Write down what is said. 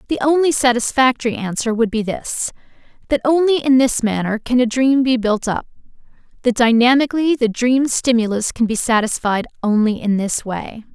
The only satisfactory answer would be this, that only in this manner can a dream be built up, that dynamically the dream stimulus can be satisfied only in this way.